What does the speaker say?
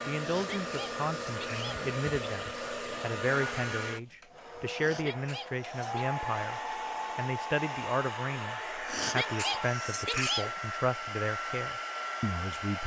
The indulgence of Constantine admitted them, at a very tender age, to share the administration of the empire, and they studied the art of reigning, at the expense of the people entrusted to their care.